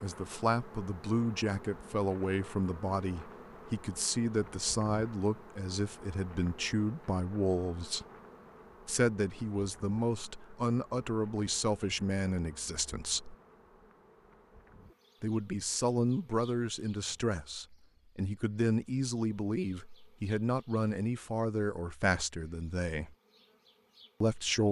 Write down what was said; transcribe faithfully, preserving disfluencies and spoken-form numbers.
As the flap of the blue jacket fell away from the body, he could see that the side looked as if it had been chewed by wolves. Said that he was the most unutterably selfish man in existence. They would be sullen brothers in distress, and he could then easily believe he had not run any farther or faster than they. Left shoulder.